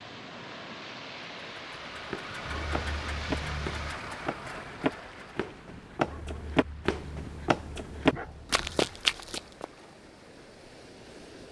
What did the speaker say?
(no speech)